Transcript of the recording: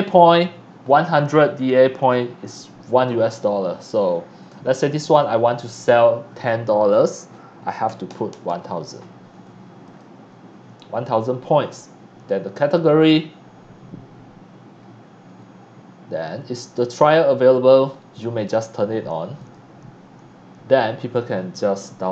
point, 100 DA point is $1 So let's say this one I want to sell $10. I have to put 1,000 points. Then the category. Then is the trial available? You may just turn it on. Then people can just download